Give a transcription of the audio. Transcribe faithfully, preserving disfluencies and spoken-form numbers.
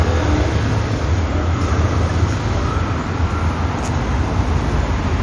(no speech)